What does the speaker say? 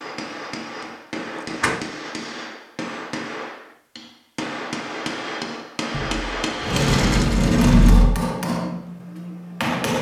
(no speech)